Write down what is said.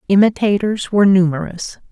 Imitators were numerous.